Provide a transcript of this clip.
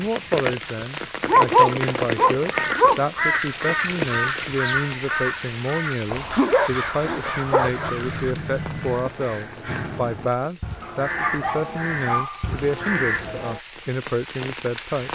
What follows then, I shall mean by good, that which we certainly know to be a means of approaching more nearly to the type of human nature which we have set before ourselves. By bad, that which we certainly know to be a hindrance to us in approaching the said type.